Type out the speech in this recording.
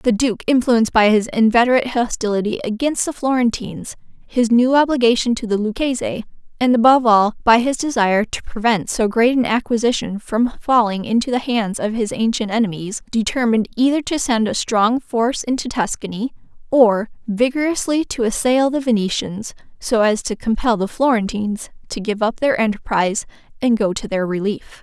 The Duke, influenced by his inveterate hostility against the Florentines, his new obligation to the Lucchese, and above all, by his desire to prevent so great an acquisition from falling into the hands of his ancient enemies, determined either to send a strong force into Tuscany, or vigorously to assail the Venetians, so as to compel the Florentines to give up their enterprise and go to their relief.